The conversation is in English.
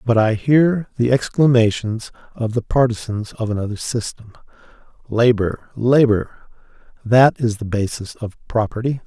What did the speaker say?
but I hear the exclamations of the partisans of another system. Labor, labor. That is the basis of property.